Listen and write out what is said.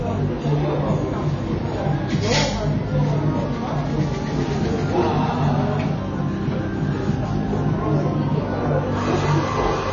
(no speech)